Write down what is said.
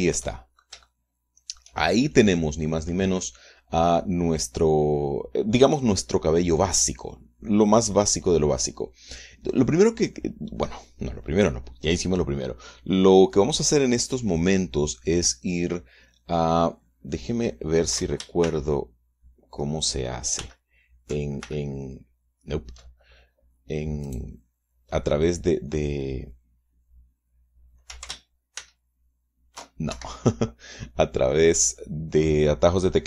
está. Ahí tenemos ni más ni menos a nuestro cabello básico, lo más básico de lo básico. Lo primero ya hicimos lo primero. Lo que vamos a hacer en estos momentos es ir a, déjeme ver si recuerdo cómo se hace a través a través de atajos de teclado.